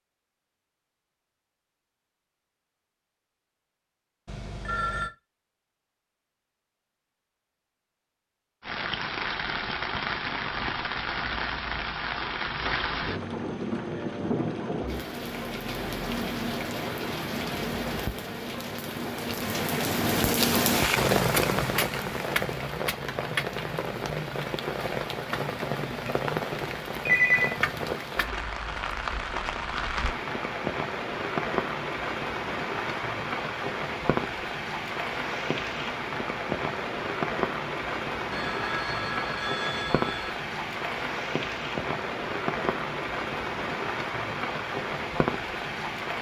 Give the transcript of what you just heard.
(no speech)